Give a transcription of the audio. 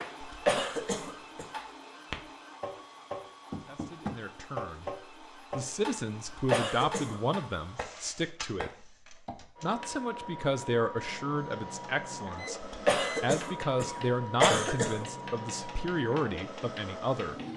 Tested in their turn. The citizens who have adopted one of them stick to it, not so much because they are assured of its excellence, as because they are not convinced of the superiority of any other.